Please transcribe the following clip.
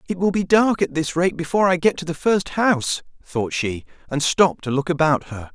"It will be dark at this rate before I get to the first house," thought she, and stopped to look about her.